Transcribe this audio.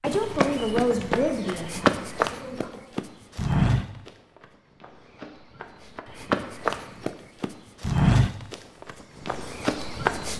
I don't believe a rose is the attack.